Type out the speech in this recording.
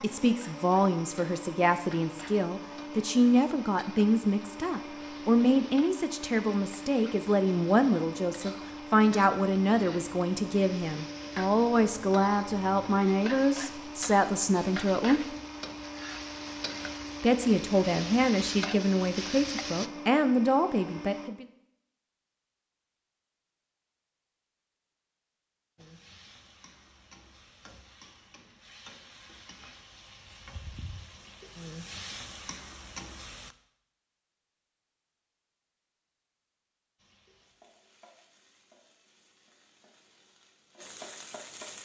It speaks volumes for her sagacity and skill that she never got things mixed up or made any such terrible mistake as letting one little Joseph find out what another was going to give him. "Always glad to help my neighbors," said the Snapping Turtle. Betsy had told Aunt Hannah she had given away the crazy quilt and the doll baby, but had been